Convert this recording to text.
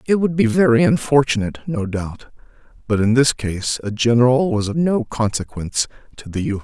It would be very unfortunate, no doubt, but in this case a general was of no consequence to the youth.